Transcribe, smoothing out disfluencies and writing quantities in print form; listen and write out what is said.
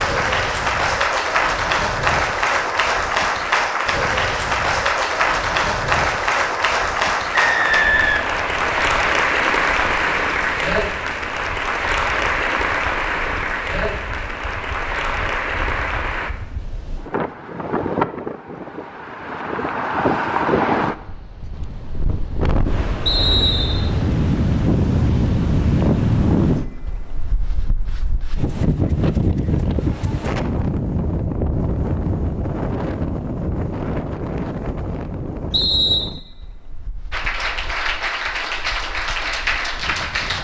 (no speech)